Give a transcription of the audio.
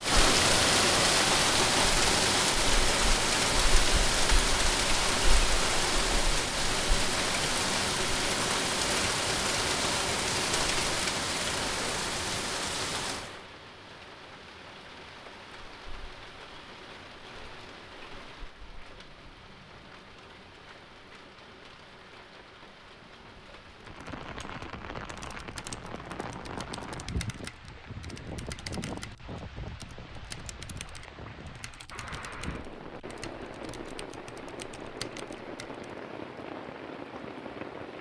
(no speech)